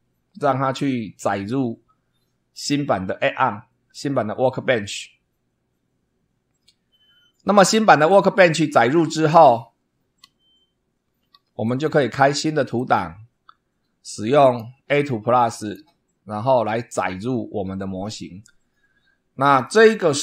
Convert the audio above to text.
让它去载入新版的 Add-on 新版的 Workbench。 那么新版的 Workbench 载入之后，我们就可以开新的图档，使用 A2 Plus 然后来载入我们的模型。那这一个